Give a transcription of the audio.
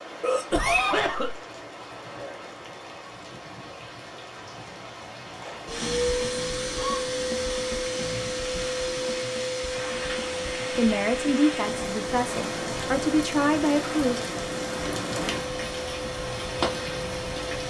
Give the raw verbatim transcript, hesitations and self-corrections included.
The merits and defects of the vessel are to be tried by a crew